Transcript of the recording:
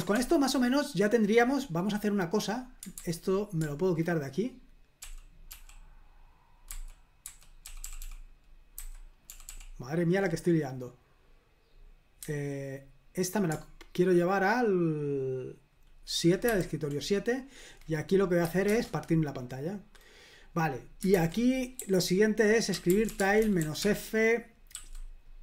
Con esto más o menos ya tendríamos, vamos a hacer una cosa, esto me lo puedo quitar de aquí. Madre mía la que estoy liando. Esta me la quiero llevar al 7, al escritorio 7, y aquí lo que voy a hacer es partirme la pantalla. Vale, y aquí lo siguiente es escribir tile -F